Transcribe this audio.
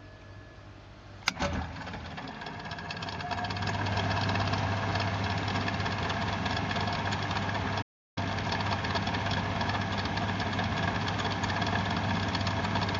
(no speech)